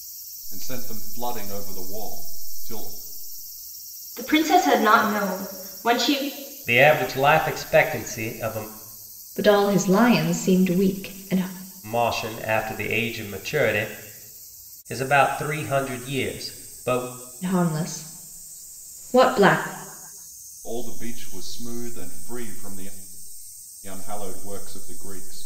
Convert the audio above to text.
and sent them flooding over the wall, till... The princess had not known, when she... The average life expectancy of a... But all his lions seemed weak, and... Martian, after the age of maturity, is about 300 years, but... Harmless. What black... All the beach was smooth and free from the unhallowed works of the Greeks.